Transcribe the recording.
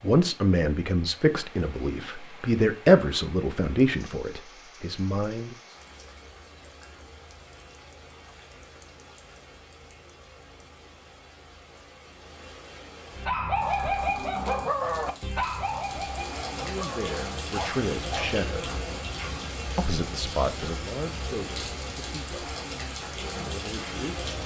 Once a man becomes fixed in a belief, be there ever so little foundation for it, his mind there were trails of shadow. Opposite the spot was a large building with a steeple.